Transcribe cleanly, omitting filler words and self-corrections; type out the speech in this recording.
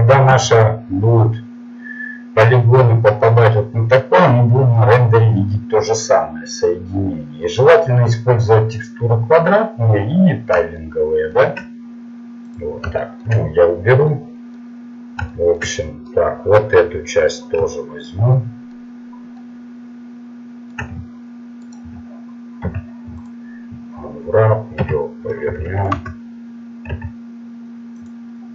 Когда наша будет полигоны попадать вот на такое, мы будем рендерить видеть то же самое соединение. И желательно использовать текстуры квадратные и тайлинговые, да? Вот так. Ну, я уберу. В общем, так, вот эту часть тоже возьму. Wrap, ее повернем.